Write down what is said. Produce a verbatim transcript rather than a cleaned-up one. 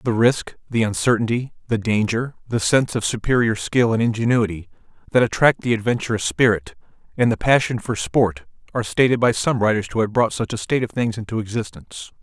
The risk, the uncertainty, the danger, the sense of superior skill and ingenuity that attract the adventurous spirit, and the passion for sport are stated by some writers to have brought such a state of things into existence.